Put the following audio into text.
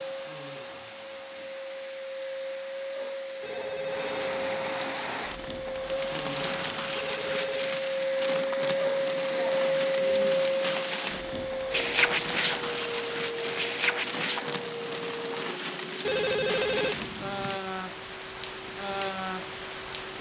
(no speech)